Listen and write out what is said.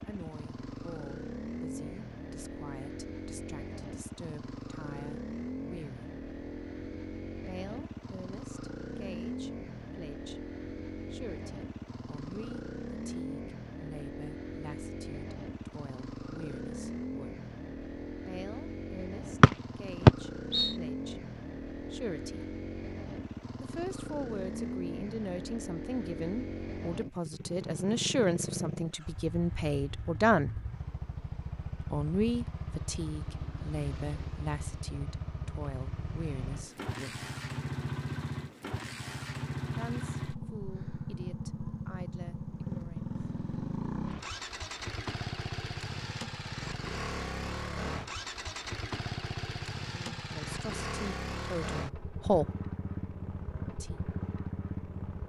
annoy, bore, busy, disquiet, distract, disturb, tire, weary. Bail, earnest, gauge, pledge, surety, ennui, fatigue, labour, lassitude, toil, weariness, work. Bail, earnest, gauge, pledge, surety. The first four words agree in denoting something given or deposited as an assurance of something to be given, paid, or done. Ennui, fatigue, labour, lassitude, toil, weariness, work. Dunce, fool, idiot, idler, ignoramus. Monstrosity, odor, whole.